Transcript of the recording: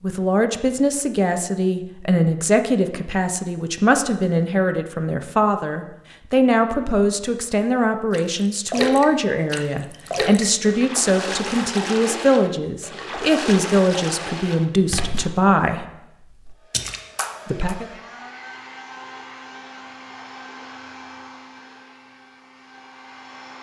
With large business sagacity and an executive capacity which must have been inherited from their father, they now propose to extend their operations to a larger area and distribute soap to contiguous villages, if these villages could be induced to buy. The packet.